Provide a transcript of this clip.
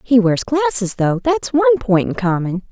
He wears glasses, though. That's one point in common.